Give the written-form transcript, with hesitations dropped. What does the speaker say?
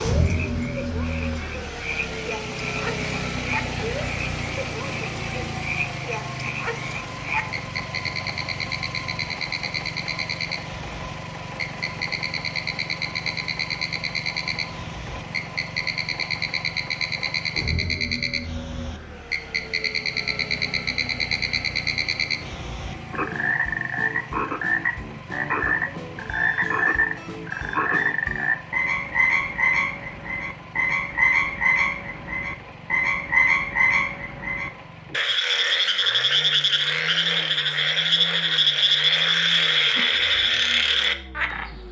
(no speech)